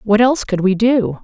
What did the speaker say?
What else could we do?